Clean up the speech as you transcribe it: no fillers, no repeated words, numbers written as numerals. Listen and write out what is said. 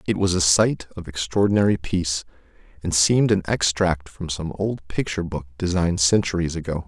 It was a sight of extraordinary peace, and seemed an extract from some old picture book designed centuries ago.